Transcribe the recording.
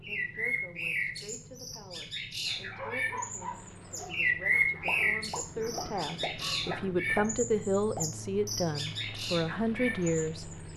King Draco went straight to the palace and told the king that he was ready to perform the third task if he would come to the hill and see it done. For 100 years,